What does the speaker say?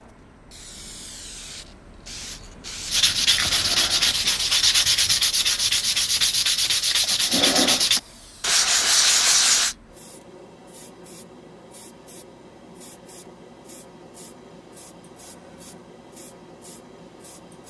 (no speech)